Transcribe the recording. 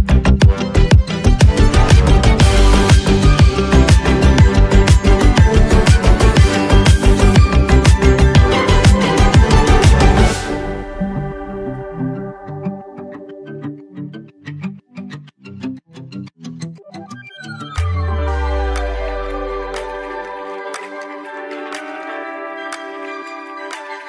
(no speech)